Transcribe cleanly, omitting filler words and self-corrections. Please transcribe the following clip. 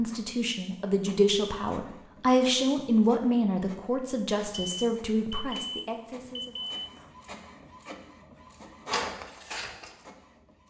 constitution of the judicial power. I have shown in what manner the courts of justice serve to repress the excesses of